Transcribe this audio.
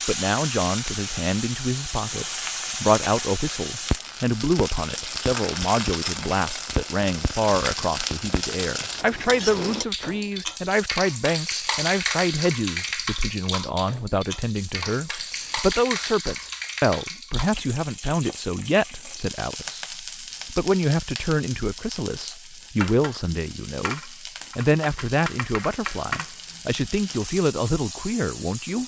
But now John put his hand into his pocket, brought out a whistle, and blew upon it several modulated blasts that rang far across the heated air. "I've tried the roots of trees, and I've tried banks, and I've tried hedges," the pigeon went on, without attending to her, "but those serpents—" "Well, perhaps you haven't found it so yet," said Alice. "But when you have to turn into a chrysalis—you will some day, you know—and then after that into a butterfly, I should think you'll feel it a little queer, won't you?"